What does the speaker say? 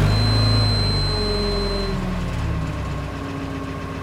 (no speech)